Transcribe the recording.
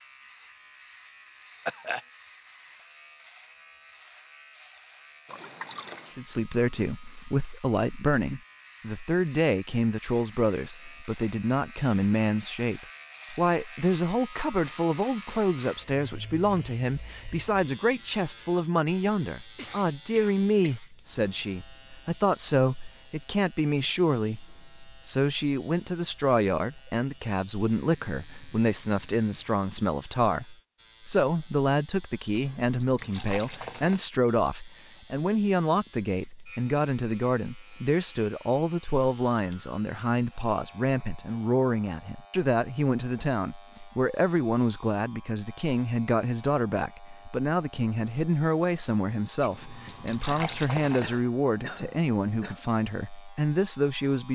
Should sleep there too, with a light burning. The third day came the Troll's brothers, but they did not come in man's shape. "Why, there's a whole cupboard full of old clothes upstairs which belonged to him, besides a great chest full of money yonder." "Ah, dearie me!" said she. "I thought so. It can't be me, surely." So she went to the straw yard, and the calves wouldn't lick her when they snuffed in the strong smell of tar. So the lad took the key and a milking pail, and strode off, and when he unlocked the gate and got into the garden, there stood all the 12 lions on their hind paws, rampant and roaring at him. After that he went to the town, where every one was glad because the king had got his daughter back, but now the king had hidden her away somewhere himself, and promised her hand as a reward to anyone who could find her, and this though she was